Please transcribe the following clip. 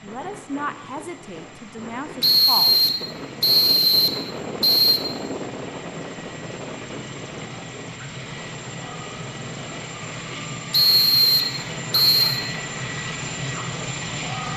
let us not hesitate to denounce its faults.